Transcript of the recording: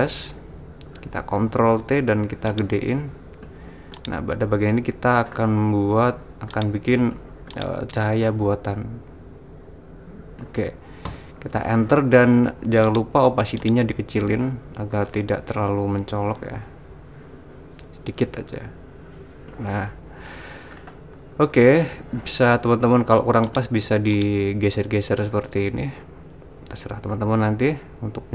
kita Ctrl T dan kita gedein. Nah, pada bagian ini kita akan bikin cahaya buatan. Oke, kita enter dan jangan lupa opacity-nya dikecilin agar tidak terlalu mencolok ya, sedikit aja. Nah, oke, bisa teman-teman kalau kurang pas bisa digeser-geser seperti ini, terserah teman-teman nanti untuk